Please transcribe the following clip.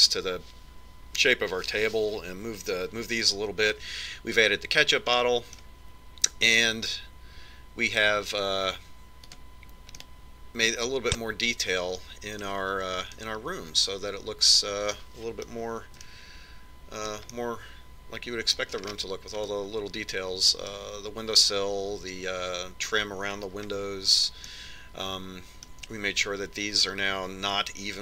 to the shape of our table and move these a little bit. We've added the ketchup bottle, and we have made a little bit more detail in our room so that it looks a little bit more like you would expect the room to look, with all the little details, the windowsill, the trim around the windows. We made sure that these are now not even